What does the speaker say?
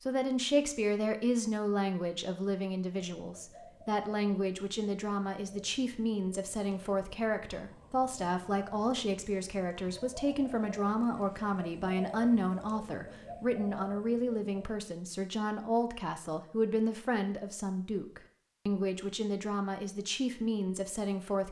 So that in Shakespeare there is no language of living individuals, that language which in the drama is the chief means of setting forth character. Falstaff, like all Shakespeare's characters, was taken from a drama or comedy by an unknown author, written on a really living person, Sir John Oldcastle, who had been the friend of some duke. Language which in the drama is the chief means of setting forth